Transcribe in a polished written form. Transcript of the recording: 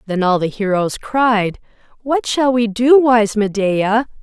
Then all the heroes cried, "What shall we do, wise Medea?"